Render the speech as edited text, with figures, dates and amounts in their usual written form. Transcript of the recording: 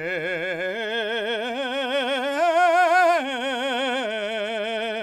(no speech)